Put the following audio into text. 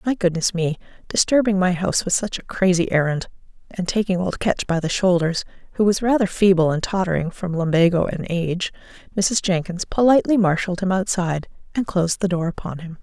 My goodness me, disturbing my house with such a crazy errand, and taking old Ketch by the shoulders, who was rather feeble and tottering from lumbago and age, Mrs. Jenkins politely marshalled him outside and closed the door upon him.